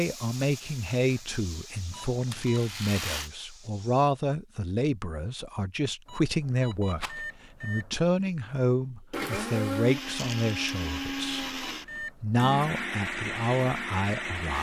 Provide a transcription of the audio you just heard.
They are making hay too in Thornfield Meadows, or rather the labourers are just quitting their work and returning home with their rakes on their shoulders. Now at the hour I arrive.